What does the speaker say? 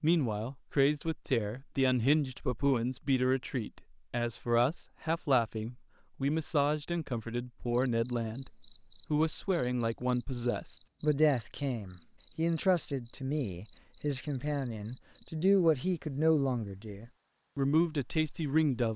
Meanwhile, crazed with terror, the unhinged Papuans beat a retreat, as for us, half laughing, we massaged and comforted poor Ned Land, who was swearing like one possessed. But death came. He entrusted to me, his companion, to do what he could no longer do. Removed a tasty ringdove